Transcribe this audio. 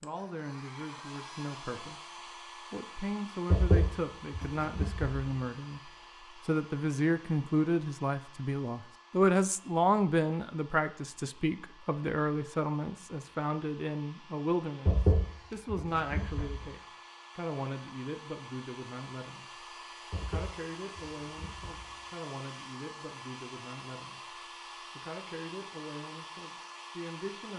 All their endeavors were to no purpose. What pains soever they took, they could not discover the murderer, so that the vizier concluded his life to be lost. Though it has long been the practice to speak of the early settlements as founded in a wilderness, this was not actually the case. Kara wanted to eat it, but Buddha would not let him. Kara carried it away on his shoulder. Kara wanted to eat it, but Buddha would not let him. Kara carried it away on his shoulder. The ambition